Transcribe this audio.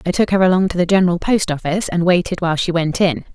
I took her along to the general post office and waited while she went in.